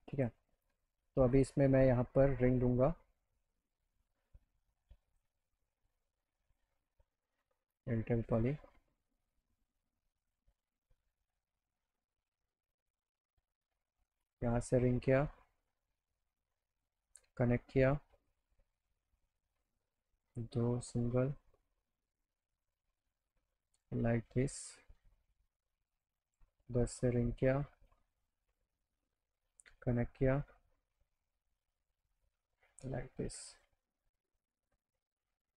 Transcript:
ठीक है। तो अभी इसमें मैं यहाँ पर रिंग दूंगा, एयरटेल पॉली। यहाँ से रिंग किया, कनेक्ट किया, 2 सिंगल लाइक दिस, 10 से रिंग किया, कनेक्ट किया लाइक दिस।